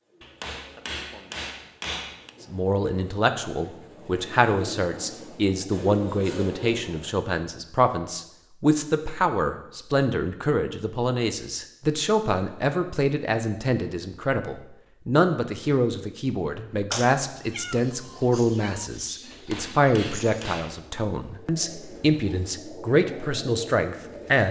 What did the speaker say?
Moral and intellectual, which Hadot asserts is the one great limitation of Chopin's province, was the power, splendor, and courage of the Polonaises. That Chopin ever played it as intended is incredible. None but the heroes of the keyboard may grasp its dense chordal masses, its fiery projectiles of tone, impudence, great personal strength,